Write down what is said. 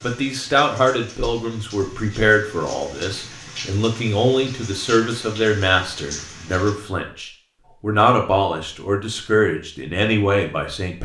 But these stout-hearted pilgrims were prepared for all this, and looking only to the service of their master, never flinched, were not abolished or discouraged in any way by St.